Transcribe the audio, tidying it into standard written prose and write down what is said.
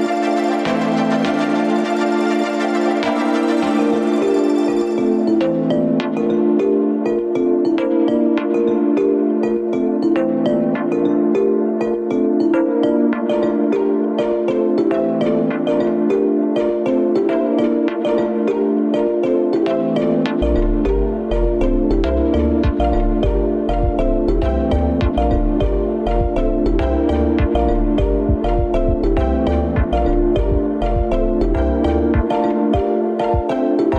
(no speech)